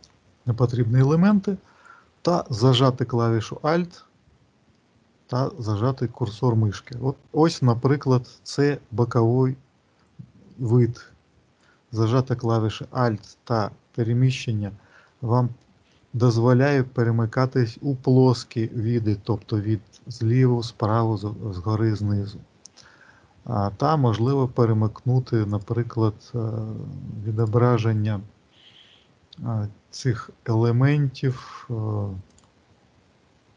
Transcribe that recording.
непотрібні елементи та зажати клавішу Alt та зажати курсор мишки. Ось, наприклад, це боковий вид. Зажата клавіша Alt та переміщення вам дозволяє перемикатись у плоскі види, тобто від зліва, справа, згори, знизу. Та можливо перемикнути, наприклад, відображення цих елементів